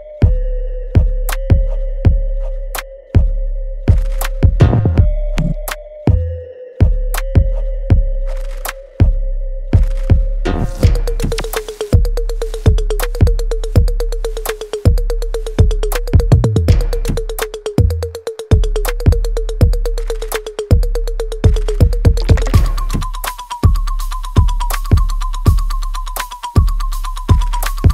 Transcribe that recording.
(no speech)